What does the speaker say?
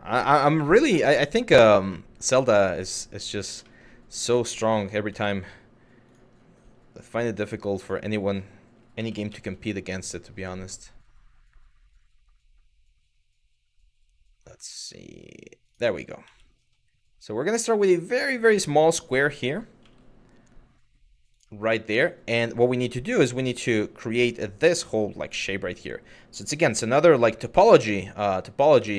I'm really I think Zelda is just so strong every time. I find it difficult for any game to compete against it, to be honest. Let's see. There we go. So we're gonna start with a very, very small square here. Right there. And what we need to do is we need to create this whole like shape right here. So it's again, it's another like topology